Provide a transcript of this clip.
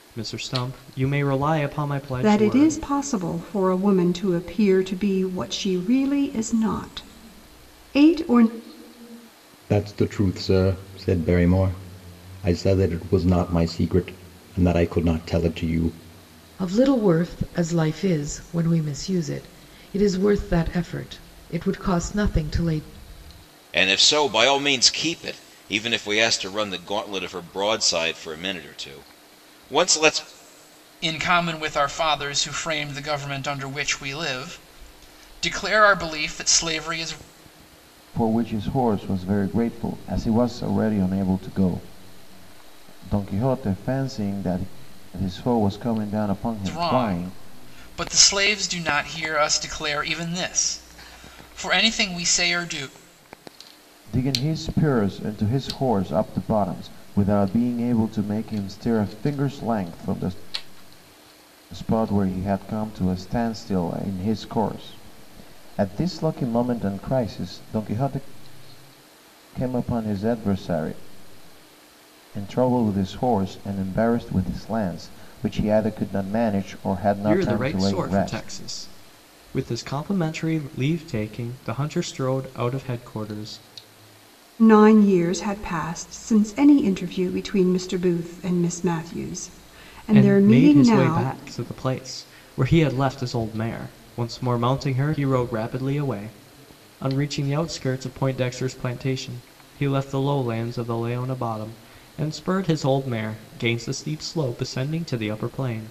Mr. Stump, you may rely upon my pledged word. That it is possible for a woman to appear to be what she really is not. 8 or... That's the truth, sir, said Barrymore. I said that it was not my secret, and that I could not tell it to you. Of little worth as life is when we misuse it, it is worth that effort. It would cost nothing to lay... And if so, by all means keep it, even if we ask to run the gauntlet of her broadside for a minute or two. Once let's... In common with our fathers who framed the government under which we live, declare our belief that slavery is... For which his horse was very grateful, as he was already unable to go. Don Quixote, fancying that his foe was coming down upon him, crying, but the slaves do not hear us declare even this. For anything we say or do, digging his spurs into his horse up the bottoms, without being able to make him stir a finger's length from the spot where he had come to a standstill in his course. At this lucky moment and crisis, Don Quixote came upon his adversary, in trouble with his horse and embarrassed with his lance, which he either could not manage or had not time to lay to rest. You're the right sort for Texas. With this complimentary leave-taking, the hunter strode out of headquarters. 9 years had passed since any interview between Mr. Booth and Miss Matthews, and their meeting now... made his way back to the place where he had left his old mare. Once more mounting her, he rode rapidly away. On reaching the outskirts of Poindexter's plantation, he left the lowlands of the Leona bottom, and spurred his old mare against the steep slope ascending to the upper plain.